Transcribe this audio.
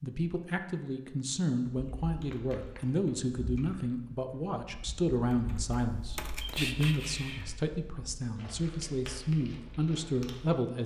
The people actively concerned went quietly to work, and those who could do nothing but watch stood around in silence. The beam of sawdust tightly pressed down, the surface lay smooth, undisturbed, leveled